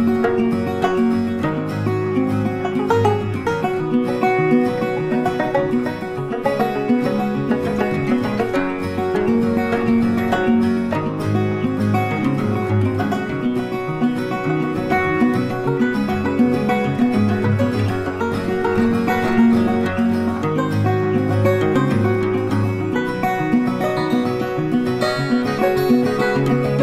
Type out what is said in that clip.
(no speech)